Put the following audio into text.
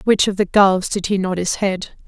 Which of the gulls did he nod his head?